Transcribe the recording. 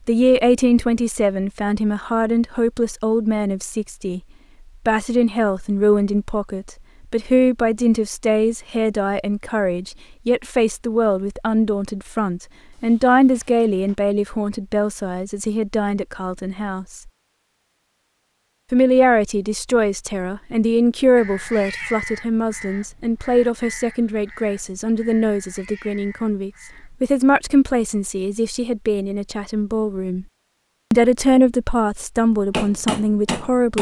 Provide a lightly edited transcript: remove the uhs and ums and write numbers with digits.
The year 1827 found him a hardened, hopeless old man of 60, battered in health and ruined in pocket, but who, by dint of stays, hair-dye, and courage, yet faced the world with undaunted front, and dined as gaily in bailiff-haunted Belsize as he had dined at Carlton House. Familiarity destroys terror, and the incurable flirt fluttered her muslins and played off her second-rate graces under the noses of the grinning convicts, with as much complacency as if she had been in a Chatham ballroom, and at a turn of the path stumbled upon something which horribly